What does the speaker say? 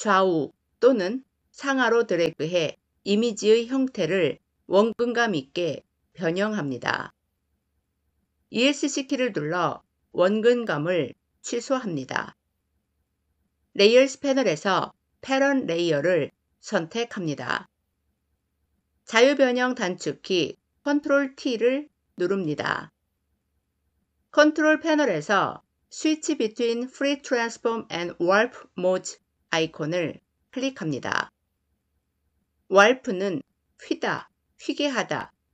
좌우 또는 상하로 드래그해 이미지의 형태를 원근감 있게 변형합니다. ESC 키를 눌러 원근감을 취소합니다. 레이어스 패널에서 패런 레이어를 선택합니다. 자유변형 단축키 컨트롤 T를 누릅니다. 컨트롤 패널에서 Switch between Free Transform and Warp Modes 아이콘을 클릭합니다. Warp는 휘다, 휘게 하다,